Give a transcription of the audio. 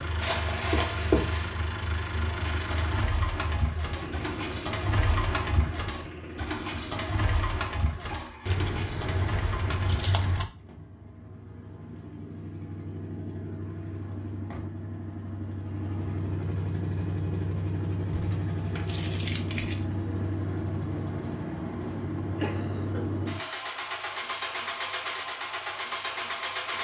(no speech)